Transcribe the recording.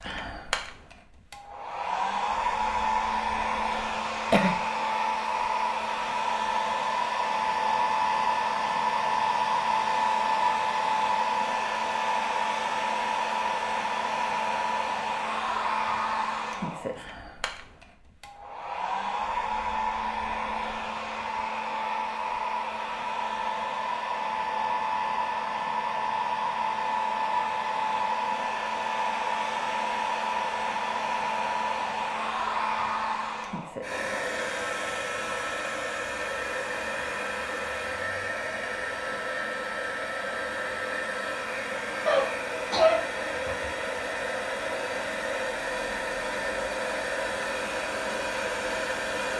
That's it. That's it.